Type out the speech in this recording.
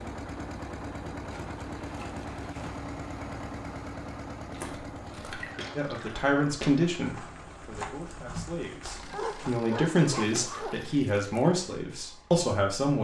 Yeah, of the tyrant's condition, for they both have slaves. The only difference is that he has more slaves. Also have some